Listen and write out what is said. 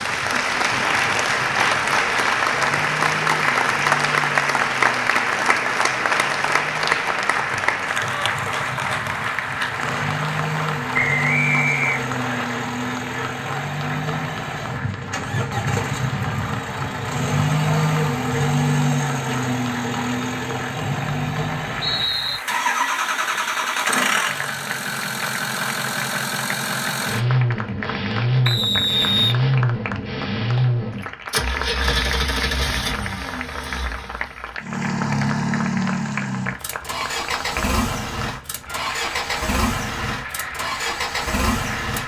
(no speech)